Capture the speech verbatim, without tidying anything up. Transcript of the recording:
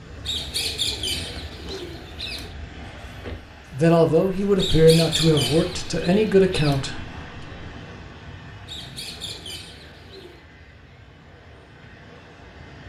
Then, although he would appear not to have worked to any good account,